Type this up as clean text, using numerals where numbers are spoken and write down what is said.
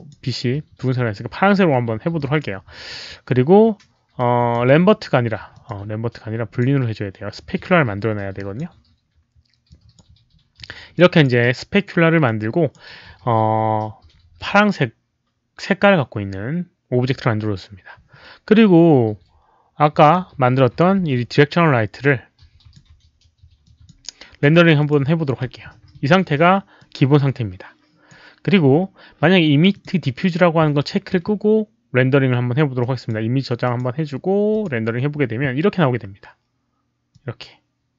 빛이 붉은 색깔이 있으니까 파란색으로 한번 해보도록 할게요. 그리고 램버트가 아니라 불린으로 해줘야 돼요. 스페큘라를 만들어놔야 되거든요. 이렇게 이제 스페큘라를 만들고 파란색 색깔을 갖고 있는 오브젝트를 만들어줬습니다. 그리고 아까 만들었던 이 디렉셔널 라이트를 렌더링 한번 해보도록 할게요. 이 상태가 기본 상태입니다. 그리고 만약에 이미트 디퓨즈라고 하는 거 체크를 끄고 렌더링을 한번 해보도록 하겠습니다. 이미지 저장 한번 해주고 렌더링 해보게 되면 이렇게 나오게 됩니다. 이렇게